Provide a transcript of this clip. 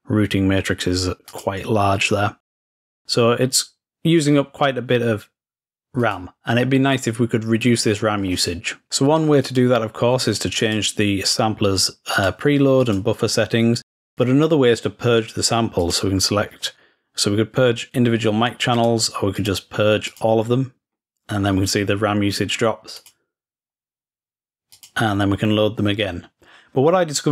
routing matrix is quite large there. So it's using up quite a bit of RAM, and it'd be nice if we could reduce this RAM usage. So one way to do that, of course, is to change the sampler's preload and buffer settings, but another way is to purge the samples. So we can select, so we could purge individual mic channels, or we could just purge all of them, and then we can see the RAM usage drops, and then we can load them again. But what I discovered